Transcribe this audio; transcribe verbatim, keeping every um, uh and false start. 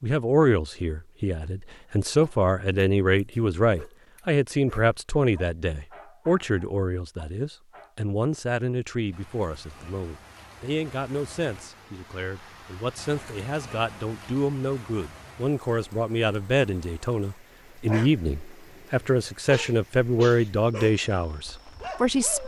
"We have orioles here," he added, and so far, at any rate, he was right. I had seen perhaps twenty that day. Orchard orioles, that is. And one sat in a tree before us at the moment. "They ain't got no sense," he declared, "and what sense they has got don't do 'em no good." One chorus brought me out of bed in Daytona in the evening, after a succession of February dog-day showers. For she